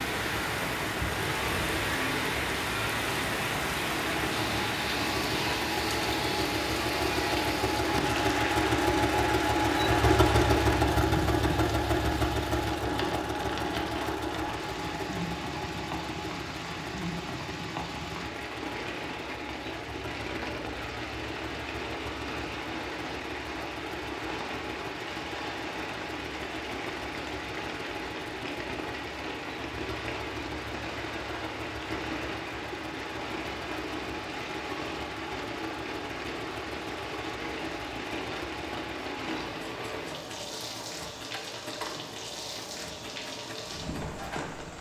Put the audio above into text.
(no speech)